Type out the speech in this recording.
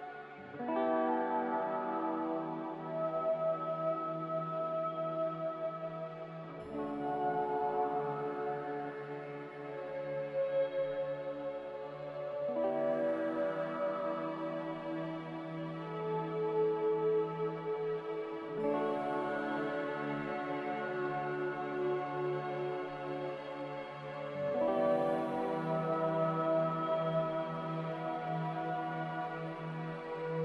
(no speech)